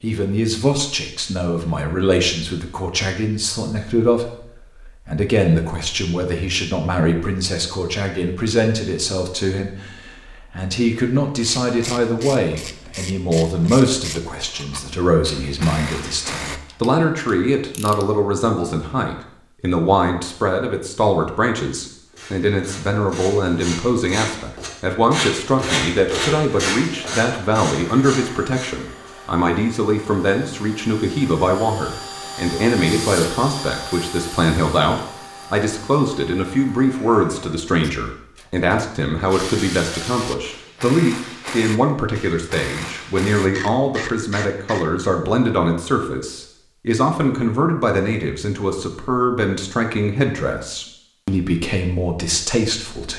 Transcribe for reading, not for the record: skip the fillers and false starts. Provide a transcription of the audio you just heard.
Even the izvostchiks know of my relations with the Korchagins, thought Nekhludov. And again the question whether he should not marry Princess Korchagin presented itself to him, and he could not decide it either way, any more than most of the questions that arose in his mind at this time. The latter tree it not a little resembles in height, in the wide spread of its stalwart branches, and in its venerable and imposing aspect. At once it struck me that could I but reach that valley under his protection, I might easily from thence reach Nukahiva by water, and animated by the prospect which this plan held out, I disclosed it in a few brief words to the stranger, and asked him how it could be best accomplished. The leaf, in one particular stage, when nearly all the prismatic colors are blended on its surface, is often converted by the natives into a superb and striking headdress. He became more distasteful to